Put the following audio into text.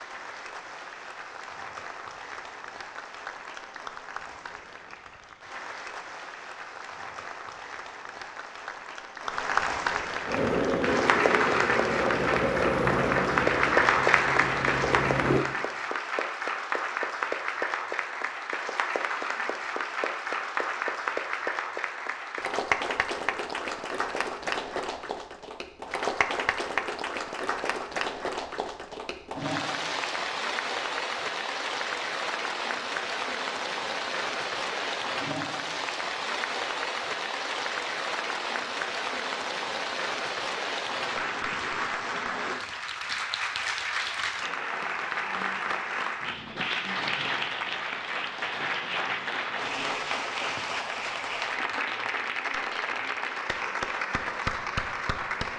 (no speech)